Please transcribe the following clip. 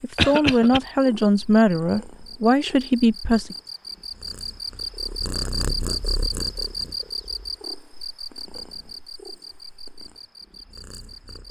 If Thorn were not Hallijohn's murderer, why should he be persecuted?